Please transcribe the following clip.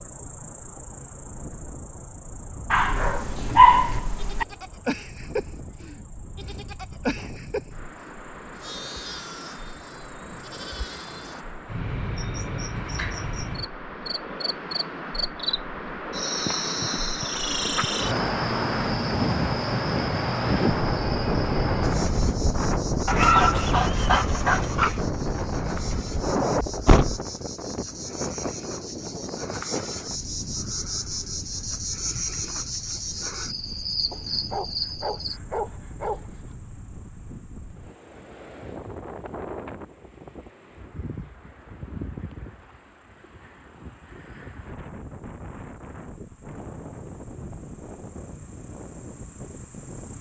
(no speech)